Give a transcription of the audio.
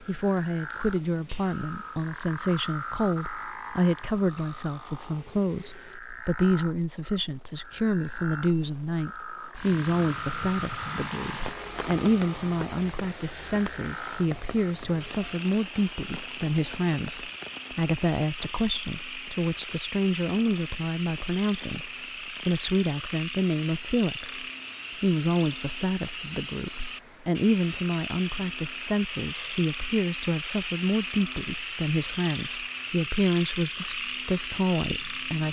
Before I had quitted your apartment on a sensation of cold, I had covered myself with some clothes, but these were insufficient to secure me from the dews of night. He was always the saddest of the breed, and even to my unpracticed senses he appears to have suffered more deeply than his friends. Agatha asked a question, to which the stranger only replied by pronouncing, in a sweet accent, the name of Felix. He was always the saddest of the group, and even to my unpracticed senses he appears to have suffered more deeply than his friends. The appearance was discolored, and I